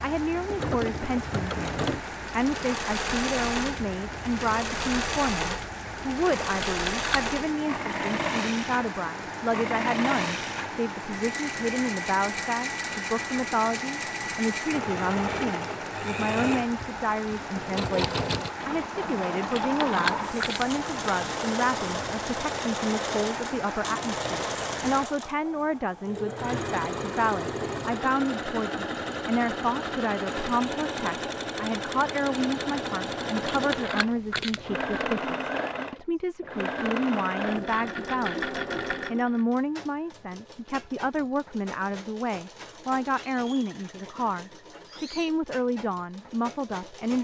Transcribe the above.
I had merely a quarter's pension in hand, and with this I freed Erwin as maid, and bribed the king's foreman, who would, I believe, have given me assistance even without a bribe. Luggage I had none, save the physicians hidden in the balaustag, the books of mythology, and the treatises on the machine, with my own manuscript diaries and translations. I had stipulated for being allowed to take abundance of rugs and wrappings as protection from the cold of the upper atmosphere, and also 10 or a dozen good-sized bags of ballads. I bounded towards her, and ere thought could either prompt or check, I had caught Arowhena to my heart and covered her unresisting cheek with kisses. He helped me to secrete food and wine in the bags of ballads, and on the morning of my ascent he kept the other workmen out of the way while I got Arowhena into the car. She came with early dawn, muffled up and in